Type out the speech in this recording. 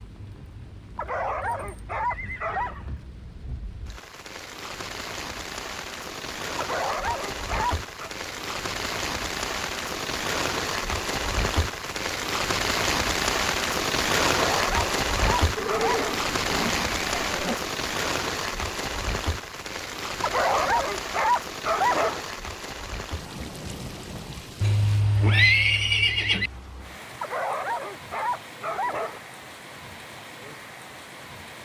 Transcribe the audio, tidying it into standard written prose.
(no speech)